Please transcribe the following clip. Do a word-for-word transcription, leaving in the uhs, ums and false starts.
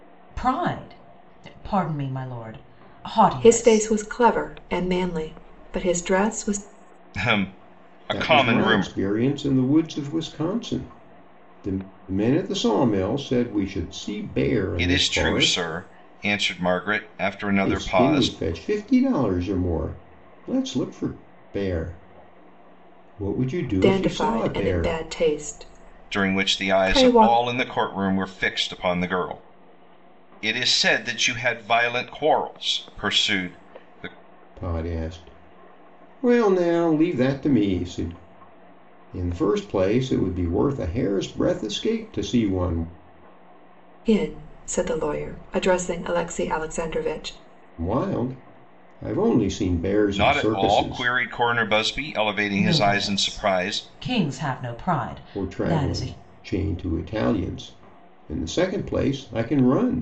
Pride? Pardon me, my lord. Haughtiness. His face was clever and manly, but his dress was... Um, a that common was my room. experience in the woods of Wisconsin. The men at the sawmill said we should see bear in It is true, forest. sir, answered Margaret after another His pause. Skin would fetch fifty dollars or more. Let's look for bear. What would you do if you saw a bear? And in bad taste. During which the eyes Pray of walk. all in the courtroom were fixed upon the girl. It is said that you had violent quarrels, pursued the... Todd asked. Well, now, leave that to me, said. In the first place, it would be worth a hair's breadth escape to see one. In, said the lawyer, addressing Alexei Alexandrovich. Wild. I've only seen bears in circuses. Not at all, queried Coroner Busby, elevating his no, eyes in surprise. Kings have no pride. Or traveling a... chained to Italians. In the second place, I can run.